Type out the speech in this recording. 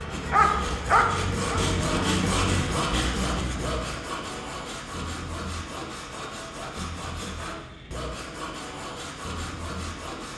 (no speech)